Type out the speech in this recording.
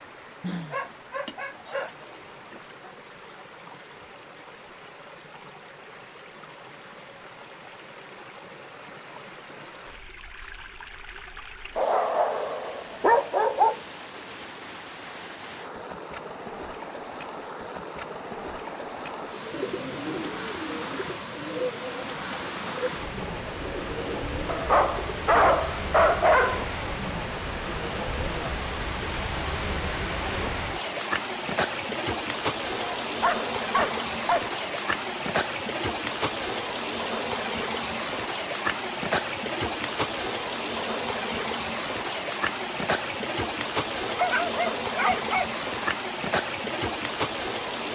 (no speech)